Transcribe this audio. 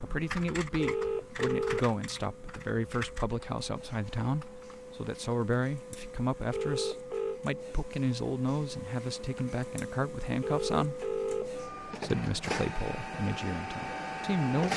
A pretty thing it would be, wouldn't it, to go and stop at the very first public house outside the town, so that Sowerberry, if he come up after us, might poke in his old nose and have us taken back in a cart with handcuffs on? Said Mr. Claypole in a jeering tone. Seemed no